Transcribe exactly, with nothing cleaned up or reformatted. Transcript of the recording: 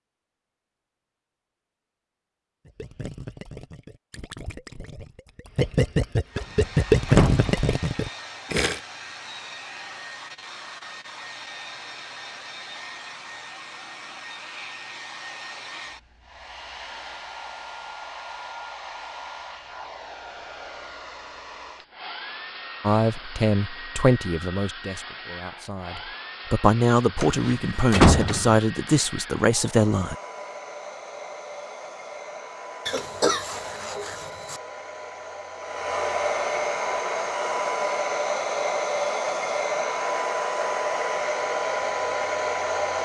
Five, ten, twenty of the most desperate were outside. But by now the Puerto Rican ponies had decided that this was the race of their lives.